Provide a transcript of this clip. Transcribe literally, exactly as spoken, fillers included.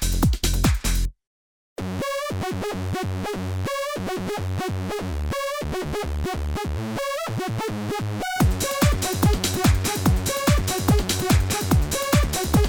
(no speech)